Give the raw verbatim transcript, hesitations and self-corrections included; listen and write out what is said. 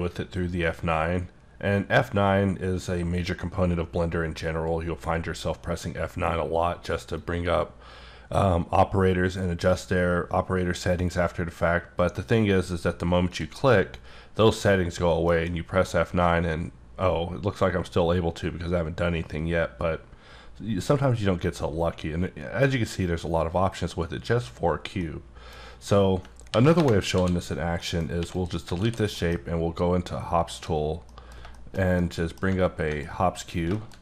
with it through the F nine. And F nine is a major component of Blender in general. You'll find yourself pressing F nine a lot just to bring up um, operators and adjust their operator settings after the fact. But the thing is, is that the moment you click, those settings go away and you press F nine and, oh, it looks like I'm still able to because I haven't done anything yet. But sometimes you don't get so lucky. And as you can see, there's a lot of options with it just for a cube. So another way of showing this in action is we'll just delete this shape and we'll go into Hops tool and just bring up a Hops cube.